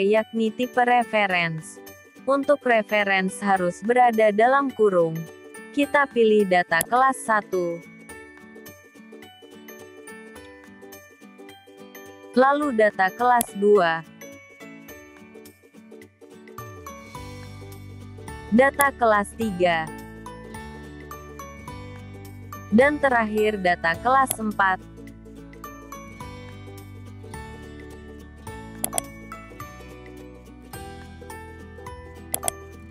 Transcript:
yakni tipe reference. Untuk reference harus berada dalam kurung. Kita pilih data kelas 1. Lalu data kelas 2. Data kelas 3. Dan terakhir data kelas 4.